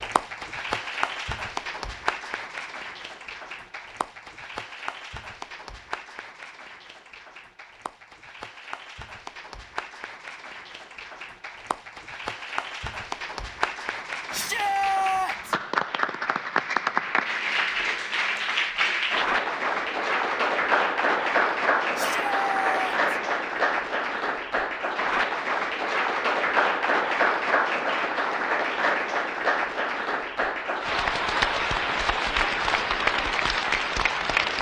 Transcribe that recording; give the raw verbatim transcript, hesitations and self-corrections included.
(no speech)